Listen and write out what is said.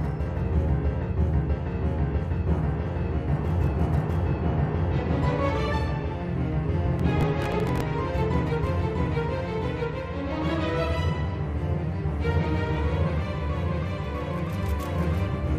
(no speech)